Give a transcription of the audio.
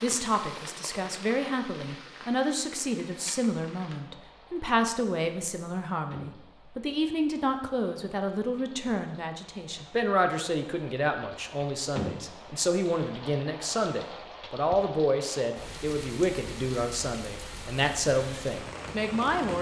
This topic was discussed very happily, and others succeeded of similar moment, and passed away with similar harmony. But the evening did not close without a little return of agitation. Ben Rogers said he couldn't get out much, only Sundays, and so he wanted to begin next Sunday. But all the boys said it would be wicked to do it on Sunday, and that settled the thing. Make my horse